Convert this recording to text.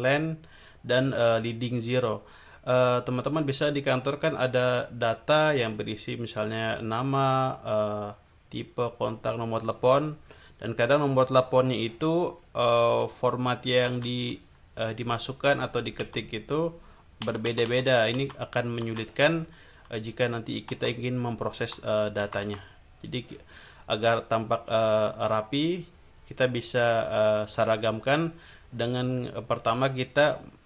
len, dan leading zero. Teman-teman bisa di kantor kan ada data yang berisi misalnya nama, tipe, kontak, nomor telepon, dan kadang nomor teleponnya itu format yang dimasukkan atau diketik itu berbeda-beda. Ini akan menyulitkan jika nanti kita ingin memproses datanya. Jadi agar tampak rapi, kita bisa seragamkan dengan pertama kita